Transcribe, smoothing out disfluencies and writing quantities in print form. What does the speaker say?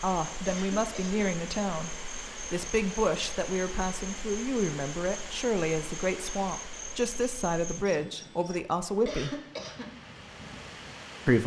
Ah, then we must be nearing the town. This big bush that we are passing through, you remember it, surely, as the Great Swamp. Just this side of the bridge, over the Ossawippi.